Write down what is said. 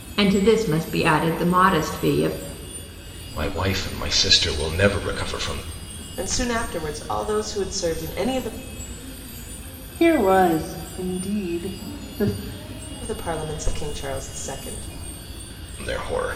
And to this must be added the modest fee of... My wife and my sister will never recover from... And soon afterwards, all those who had served in any of the... Here was, indeed, the parliaments of King Charles II. Their horror.